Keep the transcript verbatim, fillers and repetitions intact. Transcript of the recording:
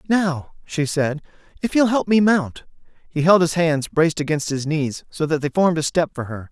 "Now," she said, "if you'll help me mount." He held his hands braced against his knees so that they formed a step for her.